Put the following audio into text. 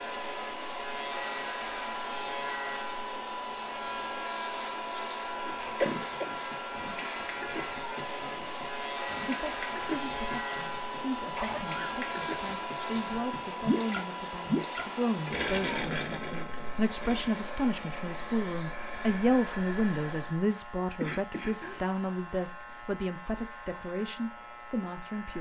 They drove for several minutes about, groans burst from the second, an expression of astonishment from the schoolroom, a yell from the windows as Liz brought her wet fist down on the desk with the emphatic declaration, "The master and pupil."